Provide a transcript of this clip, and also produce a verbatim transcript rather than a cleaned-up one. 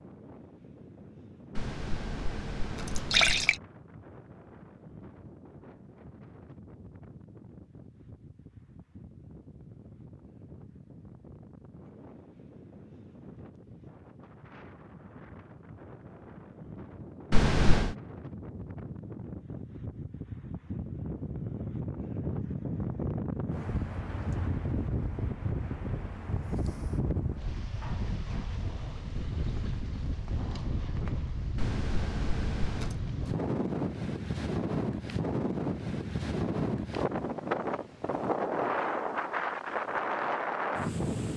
(no speech)